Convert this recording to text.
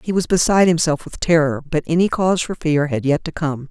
He was beside himself with terror, but any cause for fear had yet to come.